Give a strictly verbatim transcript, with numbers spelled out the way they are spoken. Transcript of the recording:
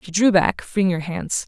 He drew back, freeing her hands.